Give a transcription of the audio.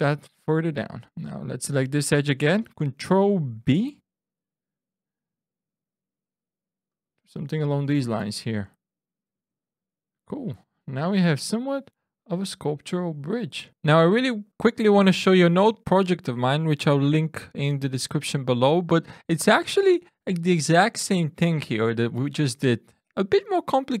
that further down. Now let's select this edge again. Control B. Something along these lines here. Cool. Now we have somewhat of a sculptural bridge. Now I really quickly want to show you an old project of mine, which I'll link in the description below, but it's actually like the exact same thing here that we just did. A bit more complicated